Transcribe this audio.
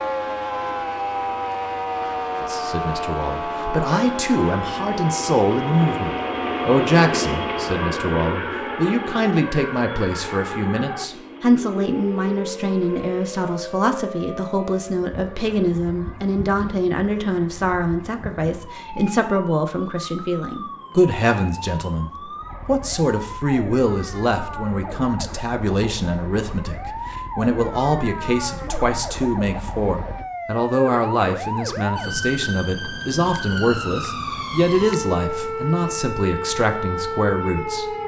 said Mr. Waller. But I, too, am heart and soul in the movement. Oh, Jackson, said Mr. Waller, will you kindly take my place for a few minutes? Hence a latent minor strain in Aristotle's philosophy, the hopeless note of paganism, and in Dante an undertone of sorrow and sacrifice, inseparable from Christian feeling. Good heavens, gentlemen! What sort of free will is left when we come to tabulation and arithmetic, when it will all be a case of twice 2 make 4? And although our life, in this manifestation of it, is often worthless, yet it is life, and not simply extracting square roots.